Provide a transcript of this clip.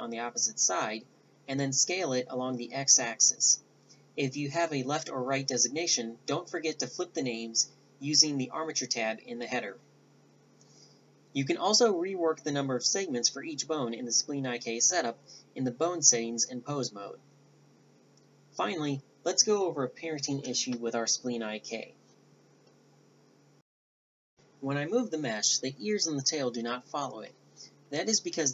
on the opposite side, and then scale it along the x-axis. If you have a left or right designation, don't forget to flip the names using the armature tab in the header. You can also rework the number of segments for each bone in the Spleen IK setup in the bone settings and pose mode. Finally, let's go over a parenting issue with our Spleen IK. When I move the mesh, the ears and the tail do not follow it. That is because